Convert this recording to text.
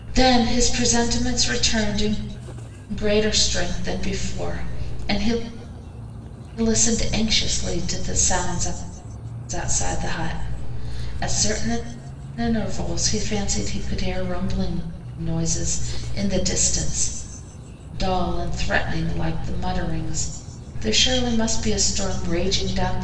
Then his presentiments returned in greater strength than before, and he listened anxiously to the sounds outside the hut. At certain intervals he fancied he could hear rumbling noises in the distance, dull and threatening like the mutterings. There surely must be a storm raging down